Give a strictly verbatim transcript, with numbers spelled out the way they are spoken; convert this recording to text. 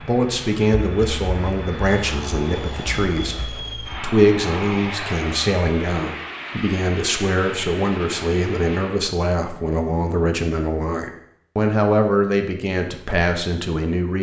Bullets began to whistle among the branches and nip at the trees. Twigs and leaves came sailing down. He began to swear so wondrously that a nervous laugh went along the regimental line. When, however, they began to pass into a new region,